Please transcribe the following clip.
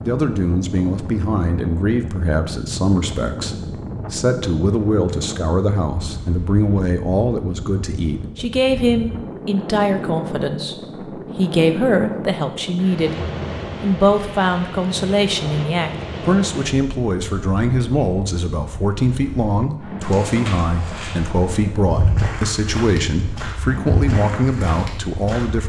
the other dunes being left behind and grieved perhaps in some respects, set to with a will to scour the house and to bring away all that was good to eat. She gave him entire confidence. He gave her the help she needed, and both found consolation in the act. The furnace which he employs for drying his molds is about 14 feet long, 12 feet high, and 12 feet broad. This situation, frequently walking about to all the different